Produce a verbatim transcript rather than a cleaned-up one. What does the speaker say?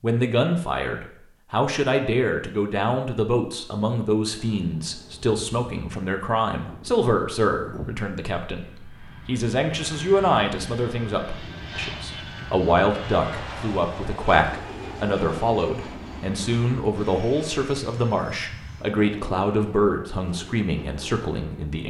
When the gun fired, how should I dare to go down to the boats among those fiends, still smoking from their crime? Silver, sir, returned the captain. He's as anxious as you and I to smother things up. A wild duck flew up with a quack, another followed, and soon over the whole surface of the marsh, a great cloud of birds hung screaming and circling in the air.